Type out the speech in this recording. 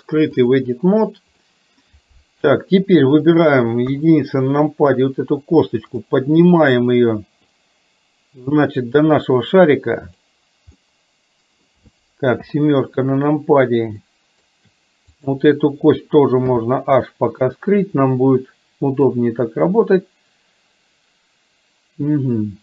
скрытый в Edit Mode. Так, теперь выбираем единицу на нампаде, вот эту косточку, поднимаем ее, значит, до нашего шарика. Так, 7 на нампаде. Вот эту кость тоже можно аж пока скрыть, нам будет удобнее так работать.